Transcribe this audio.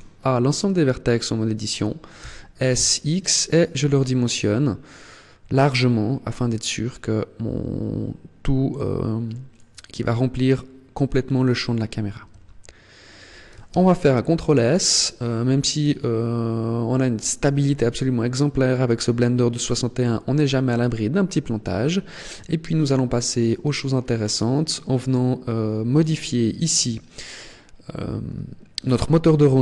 à l'ensemble des vertex en mode édition, S, X, et je leur dimensionne largement afin d'être sûr que mon tout qui va remplir complètement le champ de la caméra. On va faire un CTRL S, même si on a une stabilité absolument exemplaire avec ce Blender de 61, on n'est jamais à l'abri d'un petit plantage. Et puis nous allons passer aux choses intéressantes en venant modifier ici notre moteur de rendu